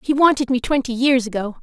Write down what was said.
He wanted me 20 years ago.